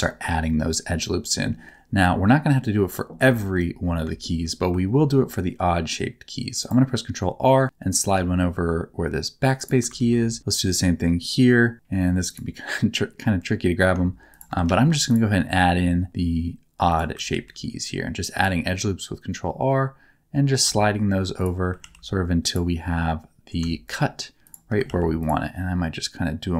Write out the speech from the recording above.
start adding those edge loops in. Now, we're not going to have to do it for every one of the keys, but we will do it for the odd-shaped keys. So I'm going to press Control-R and slide one over where this backspace key is. Let's do the same thing here, and this can be kind of tricky to grab them, but I'm just going to go ahead and add in the odd-shaped keys here, and just adding edge loops with Control-R and just sliding those over sort of until we have the cut right where we want it. And I might just kind of do